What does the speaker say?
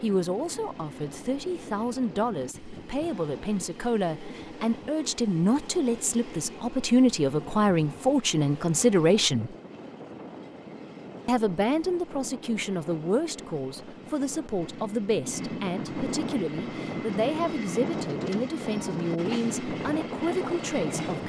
He was also offered $30,000 payable at Pensacola and urged him not to let slip this opportunity of acquiring fortune and consideration. They have abandoned the prosecution of the worst cause for the support of the best, and particularly that they have exhibited in the defense of New Orleans unequivocal traits of